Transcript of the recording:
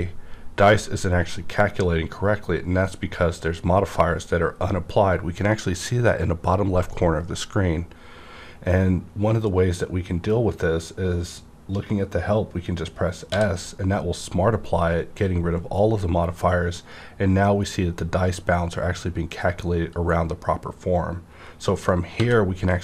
dice isn't actually calculating correctly, and that's because there's modifiers that are unapplied. We can actually see that in the bottom left corner of the screen. And one of the ways that we can deal with this is looking at the help. We can just press S, and that will smart apply it, getting rid of all of the modifiers, and now we see that the dice bounds are actually being calculated around the proper form. So from here we can actually